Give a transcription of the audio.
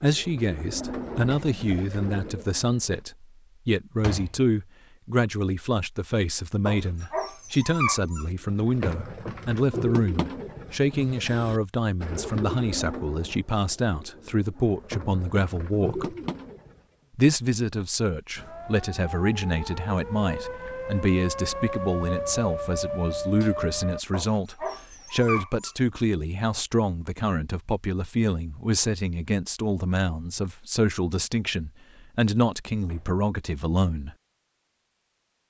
As she gazed, another hue than that of the sunset, yet rosy too, gradually flushed the face of the maiden. She turned suddenly from the window and left the room, shaking a shower of diamonds from the honeysuckle as she passed out through the porch upon the gravel walk. This visit of search, let it have originated how it might, and be as despicable in itself as it was ludicrous in its result, showed but too clearly how strong the current of popular feeling was setting against all the mounds of social distinction, and not kingly prerogative alone.